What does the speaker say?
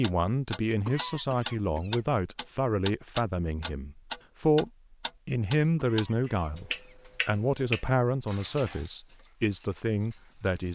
anyone to be in his society long without thoroughly fathoming him. For in him there is no guile, and what is apparent on the surface is the thing that is